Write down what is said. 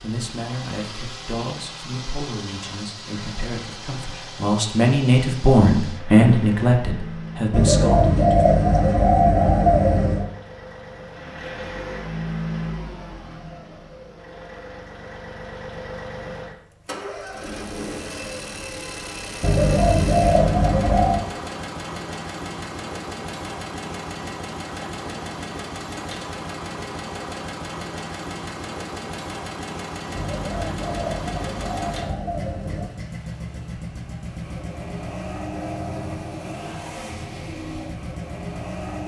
In this manner I have kept dogs from the polar regions in comparative comfort, whilst many native-born and neglected have been scalded into